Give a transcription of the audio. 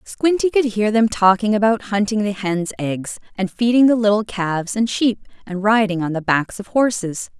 Squinty could hear them talking about hunting the hens' eggs and feeding the little calves and sheep and riding on the backs of horses.